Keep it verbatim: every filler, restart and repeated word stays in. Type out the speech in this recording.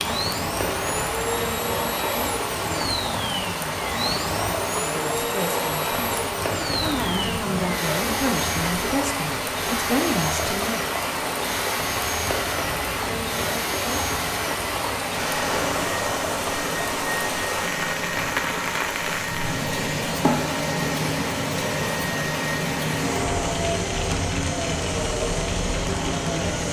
It's very nice to know.